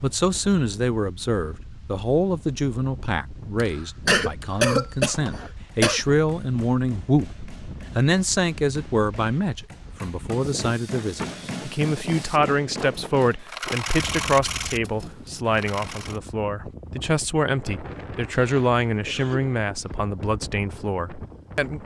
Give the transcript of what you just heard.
But so soon as they were observed, the whole of the juvenile pack raised, by common consent, a shrill and warning whoop, and then sank as it were by magic from before the sight of the visitor. He came a few tottering steps forward, then pitched across the table, sliding off onto the floor. The chests were empty, their treasure lying in a shimmering mass upon the blood-stained floor. And